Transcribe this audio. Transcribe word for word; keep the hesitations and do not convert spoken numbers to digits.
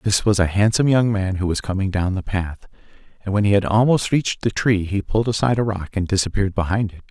This was a handsome young man who was coming down the path, and when he had almost reached the tree he pulled aside a rock and disappeared behind it.